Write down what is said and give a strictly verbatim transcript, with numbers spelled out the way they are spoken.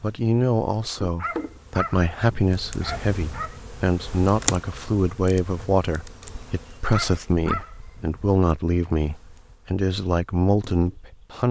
But you know also that my happiness is heavy, and not like a fluid wave of water. It presseth me, and will not leave me, and is like molten